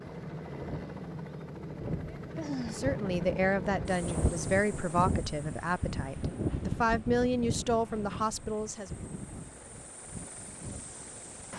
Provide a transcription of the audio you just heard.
Certainly the air of that dungeon was very provocative of appetite. The $5 million you stole from the hospitals has...